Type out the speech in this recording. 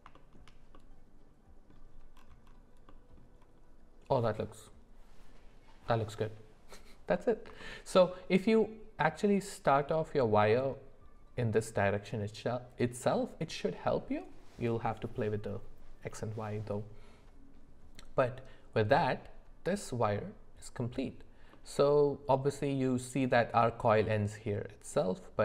Oh, that looks good. That's it. So if you actually start off your wire in this direction itself, it should help you. You'll have to play with the X and Y though. But with that, this wire is complete. So obviously you see that our coil ends here itself, but